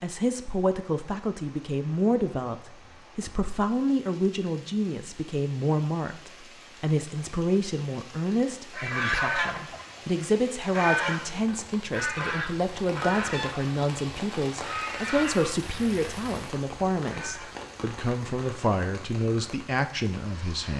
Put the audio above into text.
As his poetical faculty became more developed, his profoundly original genius became more marked, and his inspiration more earnest and impassioned. It exhibits Herod's intense interest in the intellectual advancement of her nuns and pupils, as well as her superior talent and acquirements. Had come from the fire to notice the action of his hand.